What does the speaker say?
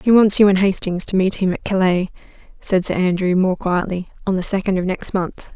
"He wants you and Hastings to meet him at Calais," said Sir Andrew more quietly, "on the 2nd of next month."